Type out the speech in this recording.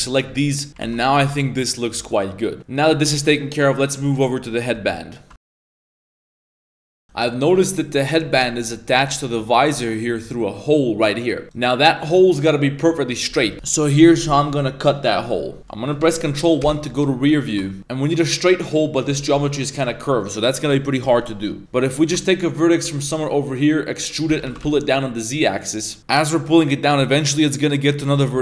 select these, and now I think this looks quite good. Now that this is taken care of, let's move over to the headband. I've noticed that the headband is attached to the visor here through a hole right here. Now that hole's got to be perfectly straight. So here's how I'm going to cut that hole. I'm going to press Ctrl 1 to go to rear view. And we need a straight hole, but this geometry is kind of curved. So that's going to be pretty hard to do. But if we just take a vertex from somewhere over here, extrude it and pull it down on the Z-axis. As we're pulling it down, eventually it's going to get to another vertex